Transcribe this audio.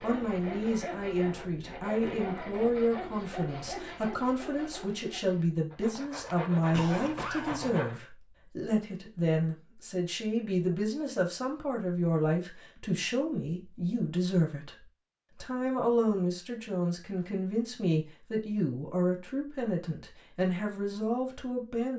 On my knees I entreat, I implore your confidence, a confidence which it shall be the business of my life to deserve." "Let it then," said she, "be the business of some part of your life to show me you deserve it. Time alone, Mr Jones, can convince me that you are a true penitent, and have resolved to abandon